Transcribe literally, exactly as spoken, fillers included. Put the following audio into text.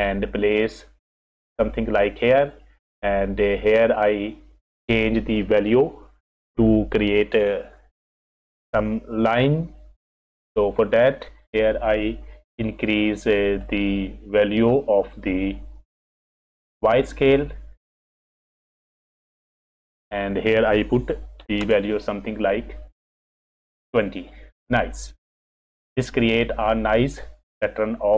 and place something like here, and uh, here I change the value to create uh, some line. So for that, here I increase uh, the value of the Y scale, and here I put the value something like twenty. Nice. This create a nice pattern of